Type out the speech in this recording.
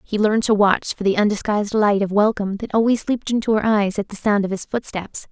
He learned to watch for the undisguised light of welcome that always leaped into her eyes at the sound of his footsteps.